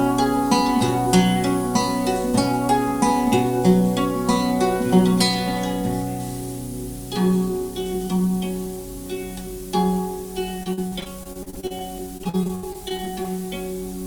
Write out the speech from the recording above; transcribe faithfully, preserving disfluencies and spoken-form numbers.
(no speech)